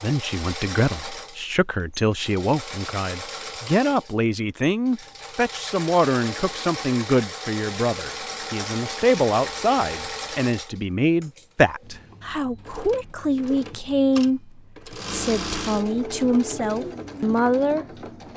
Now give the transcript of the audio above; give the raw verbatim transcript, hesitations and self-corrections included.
Then she went to Gretel, shook her till she awoke, and cried, "Get up, lazy thing! Fetch some water and cook something good for your brother. He is in the stable outside, and is to be made fat." "How quickly we came," said Tommy to himself. "Mother,